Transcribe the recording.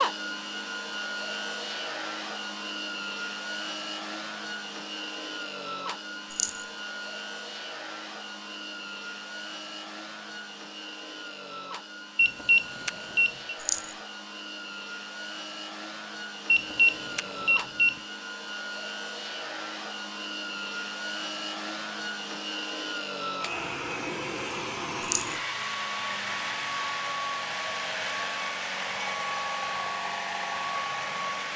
(no speech)